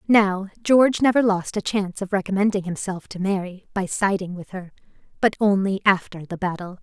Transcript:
Now, George never lost a chance of recommending himself to Mary by siding with her, but only after the battle.